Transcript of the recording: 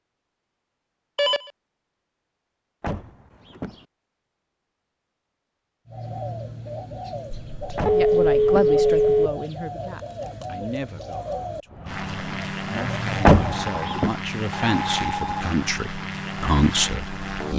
Yet would I gladly strike a blow in her behalf. I never go home to myself. Much of a fancy for the country, answered